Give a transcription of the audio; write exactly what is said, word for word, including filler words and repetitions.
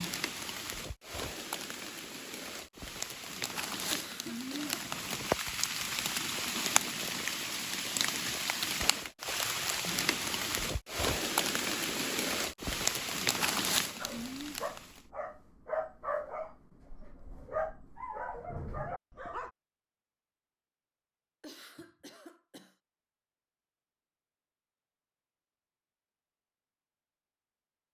(no speech)